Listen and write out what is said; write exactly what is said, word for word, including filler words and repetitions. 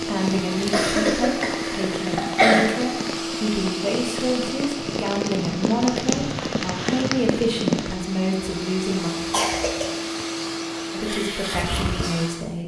Gambling and media content, taking of alcohol, using racehorses, gambling at Monaco are highly efficient as modes of losing money. This is perfection in those days.